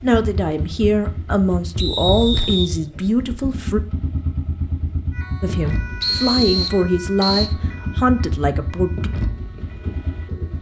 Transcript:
Now that I am here amongst you all in this beautiful fruit of him, flying for his life, hunted like a